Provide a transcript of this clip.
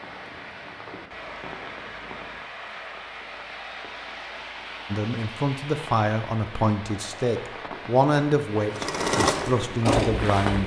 them in front of the fire on a pointed stick, one end of which is thrust into the ground.